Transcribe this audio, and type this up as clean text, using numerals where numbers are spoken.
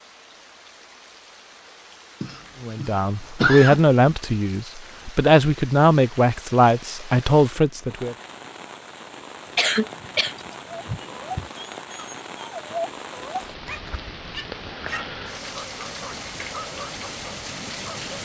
went down, for we had no lamp to use, but as we could now make wax lights, I told Fritz that we had...